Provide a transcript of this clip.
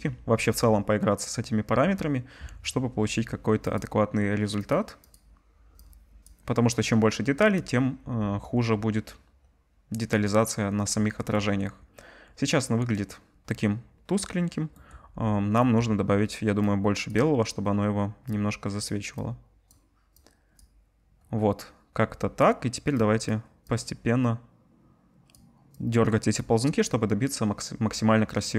вообще в целом поиграться с этими параметрами, чтобы получить какой-то адекватный результат. Потому что чем больше деталей, тем хуже будет детализация на самих отражениях. Сейчас она выглядит таким тускленьким. Нам нужно добавить, я думаю, больше белого, чтобы оно его немножко засвечивало. Вот, как-то так. И теперь давайте постепенно дергать эти ползунки, чтобы добиться максимально красивого